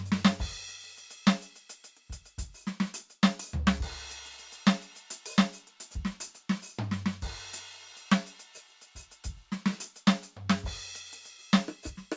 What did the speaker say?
(no speech)